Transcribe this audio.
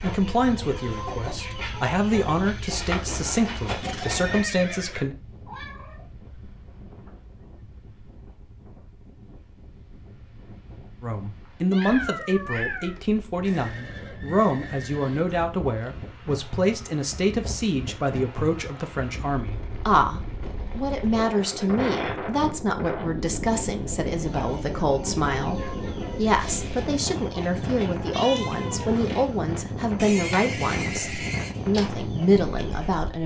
In compliance with your request, I have the honor to state succinctly the circumstances Rome. In the month of April 1849, Rome, as you are no doubt aware, was placed in a state of siege by the approach of the French army. Ah, what it matters to me. That's not what we're discussing, said Isabel with a cold smile. Yes, but they shouldn't interfere with the old ones when the old ones have been the right ones. Nothing middling about an